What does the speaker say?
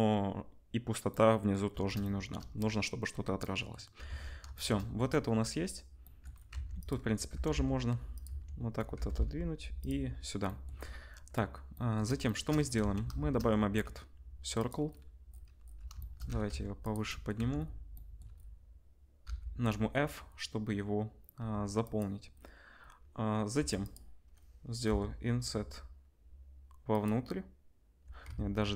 но и пустота внизу тоже не нужна. Нужно, чтобы что-то отражалось. Все, вот это у нас есть. Тут, в принципе, тоже можно вот так вот отодвинуть и сюда. Так, затем, что мы сделаем? Мы добавим объект Circle. Давайте его повыше подниму. Нажму F, чтобы его заполнить. Затем сделаю Inset вовнутрь. Нет, даже